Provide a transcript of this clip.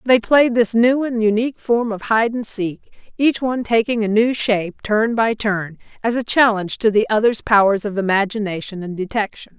They played this new and unique form of hide-and-seek, each one taking a new shape turn by turn, as a challenge to the other's powers of imagination and detection.